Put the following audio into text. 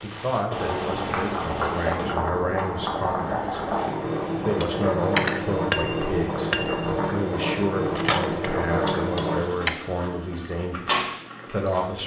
He thought that it was harangue, so harangue was carpets. They must not only kill like pigs, they were sure perhaps unless they were informed of these dangers. That officer